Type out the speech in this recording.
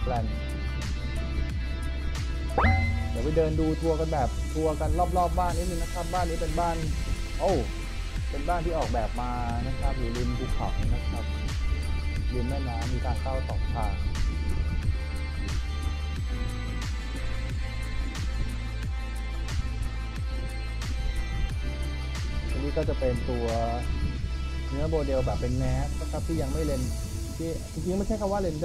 เดี๋ยวไปเดินดูทัวร์กันแบบทัวร์กันรอบบ้านนิดนึงนะครับบ้านนี้เป็นบ้านเป็นบ้านที่ออกแบบมานะครับอยู่ริมภูเขานะครับริมแม่น้ำมีทางเข้า2 ทางอันนี้ก็จะเป็นตัวเนื้อโมเดลแบบเป็นแมสนะครับที่ยังไม่เรนที่จริงๆไม่ใช่คำว่าเรน